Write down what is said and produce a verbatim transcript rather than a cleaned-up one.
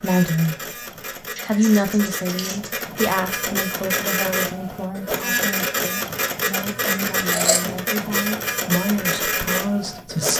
Magdalene, have you nothing to say to me? He asked, and then closer to her with an imploring, passionate face. Myers paused to